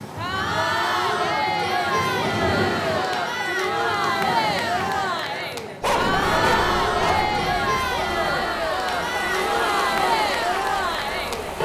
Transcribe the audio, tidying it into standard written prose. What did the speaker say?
(no speech)